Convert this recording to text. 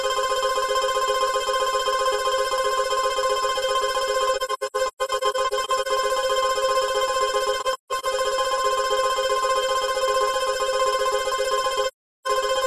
(no speech)